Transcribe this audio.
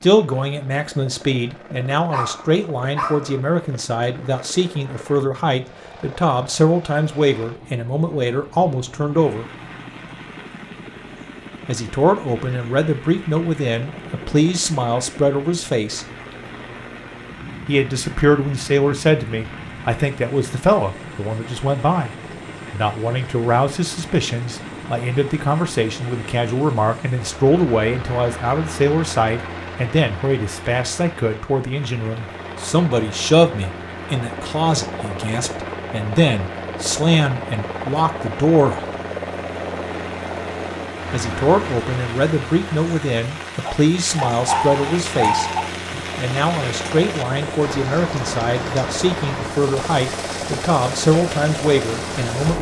Still going at maximum speed, and now on a straight line towards the American side without seeking a further height, the Taube several times wavered and a moment later almost turned over. As he tore it open and read the brief note within, a pleased smile spread over his face. He had disappeared when the sailor said to me, "I think that was the fellow, the one that just went by." Not wanting to arouse his suspicions, I ended the conversation with a casual remark and then strolled away until I was out of the sailor's sight, and then hurried as fast as I could toward the engine room. "Somebody shoved me in that closet," he gasped, "and then slammed and locked the door." As he tore it open and read the brief note within, a pleased smile spread over his face, and now on a straight line towards the American side without seeking a further height, the Taube several times wavered and a moment